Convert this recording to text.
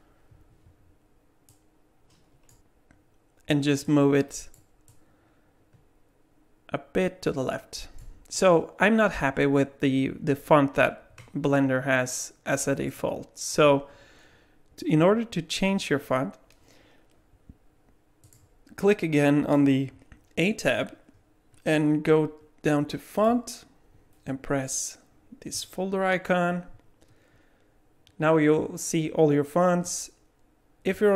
and just move it a bit to the left. So I'm not happy with the font that Blender has as a default. So in order to change your font, click again on the A tab and go down to font and press this folder icon. Now you'll see all your fonts. If you're